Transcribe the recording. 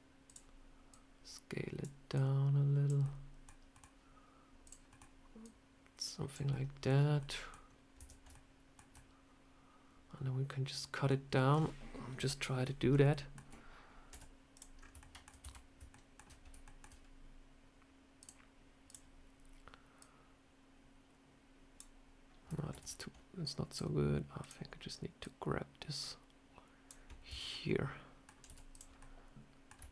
Scale it down a little. Something like that. And then we can just cut it down. Just try to do that. No, that's not so good. I think I just need to grab this here.